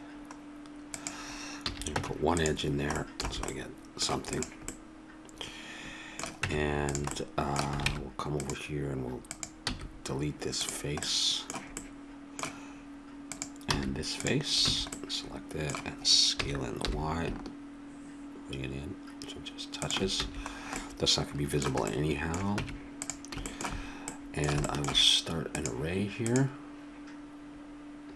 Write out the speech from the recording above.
Put one edge in there so I get something. And we'll come over here and we'll delete this face and this face. Select it and scale in the Y. Bring it in so it just touches. That's not going to be visible anyhow. And I will start an array here.